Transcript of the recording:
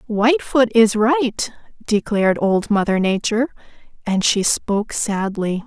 "Whitefoot is right," declared Old Mother Nature, and she spoke sadly.